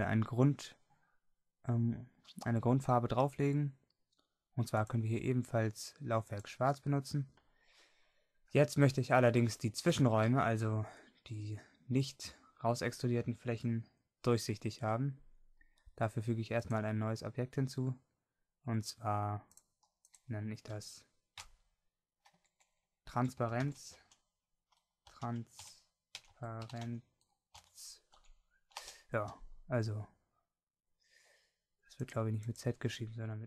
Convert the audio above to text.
eine Grundfarbe drauflegen. Und zwar können wir hier ebenfalls Laufwerk Schwarz benutzen. Jetzt möchte ich allerdings die Zwischenräume, also die nicht rausextrudierten Flächen, durchsichtig haben. Dafür füge ich erstmal ein neues Objekt hinzu. Und zwar nenne ich das Transparenz. Ja, also das wird, glaube ich, nicht mit Z geschrieben, sondern mit